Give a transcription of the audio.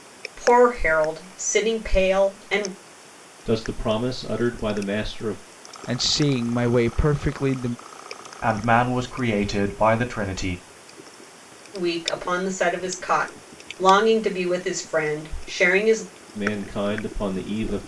Poor Harold, sitting pale and... Does the promise uttered by the master of... And seeing my way perfectly... And man was created by the Trinity. Weak upon the side of his cot, longing to be with his friend, sharing his... Mankind upon the eve of...